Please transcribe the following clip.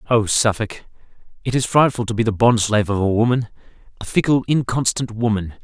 O Suffolk, it is frightful to be the bondslave of a woman, a fickle, inconstant woman,